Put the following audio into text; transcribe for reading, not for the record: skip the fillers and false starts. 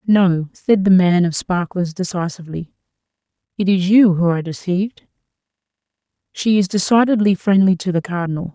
"No," said the man of sparklers decisively. "It is you who are deceived." "She is decidedly friendly to the cardinal,"